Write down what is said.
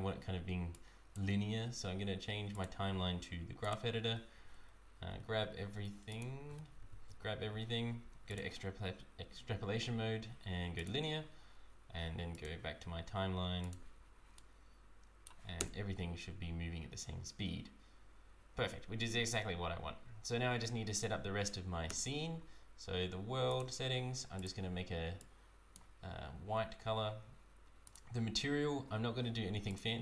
I want it kind of being linear, so I'm going to change my timeline to the graph editor, grab everything, go to extrapolation mode and go to linear, and then go back to my timeline, and everything should be moving at the same speed. Perfect, which is exactly what I want. So now I just need to set up the rest of my scene. So the world settings, I'm just going to make a white color. The material, I'm not going to do anything fancy.